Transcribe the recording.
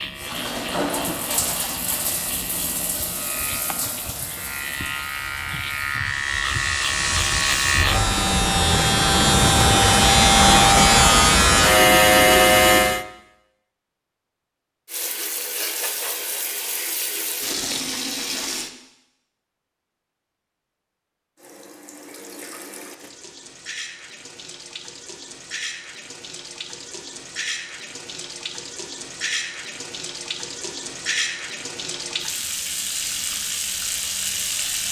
(no speech)